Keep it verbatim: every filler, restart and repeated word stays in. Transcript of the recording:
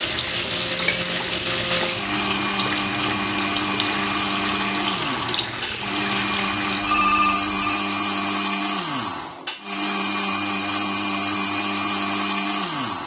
(no speech)